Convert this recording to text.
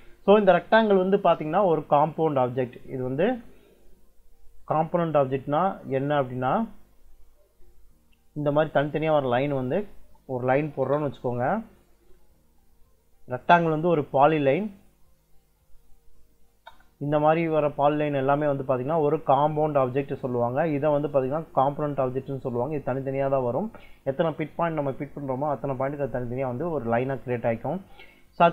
So இந்த rectangle வந்து பார்த்தீங்கன்னா ஒரு காம்பவுண்ட் ஆப்ஜெக்ட். இது வந்து காம்பவுண்ட் ஆப்ஜெக்ட்னா என்ன அப்படின்னா, இந்த மாதிரி தனித்தனியாக ஒரு லைன் வந்து ஒரு லைன் போடுறோன்னு வச்சுக்கோங்க. ரெக்டாங்கிள் வந்து ஒரு பாலிலைன். இந்த மாதிரி வர பாலிலைன் எல்லாமே வந்து பார்த்திங்கன்னா ஒரு காம்பவுண்ட் ஆப்ஜெக்ட் சொல்லுவாங்க. இதை வந்து பார்த்திங்கன்னா காம்பவுண்ட் ஆப்ஜெக்ட்னு சொல்லுவாங்க. இது தனித்தனியாக தான் வரும். எத்தனை பிட் பாயிண்ட் நம்ம பிட் பண்ணுறோமோ அத்தனை பாயிண்ட்டுக்கு அது தனித்தனியாக வந்து ஒரு லைனாக க்ரியேட் ஆகிக்கும். ஸோ